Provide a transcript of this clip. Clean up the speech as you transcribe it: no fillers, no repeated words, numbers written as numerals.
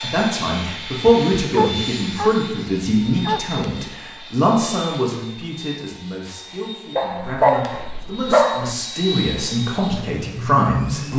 At that time, before Rouletabille had given proof of his unique talent, Larsan was reputed as the most skillful unraveller of the most mysterious and complicated crimes.